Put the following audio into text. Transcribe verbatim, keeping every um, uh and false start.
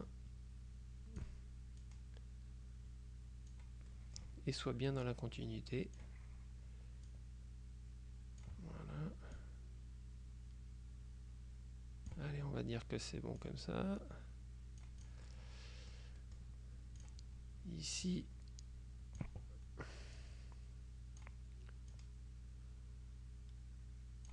et soit bien dans la continuité. Voilà. Allez, on va dire que c'est bon comme ça. Ici,